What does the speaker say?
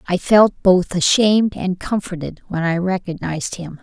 I felt both ashamed and comforted when I recognized him.